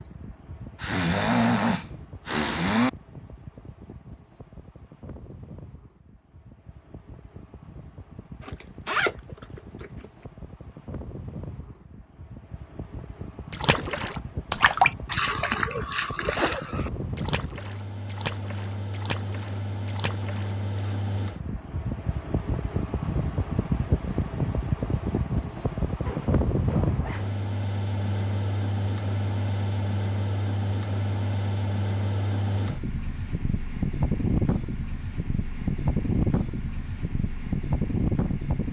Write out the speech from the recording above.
(no speech)